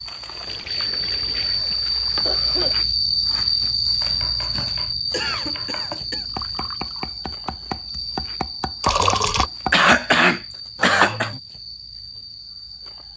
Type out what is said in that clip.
(no speech)